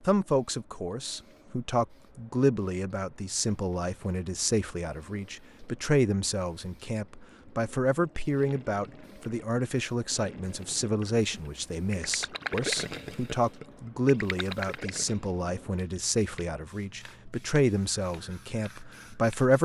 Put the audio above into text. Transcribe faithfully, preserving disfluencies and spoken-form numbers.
Some folks, of course, who talk glibly about the simple life when it is safely out of reach, betray themselves in camp by forever peering about for the artificial excitements of civilization which they miss. Worse, who talk glibly about the simple life when it is safely out of reach, betray themselves in camp by forever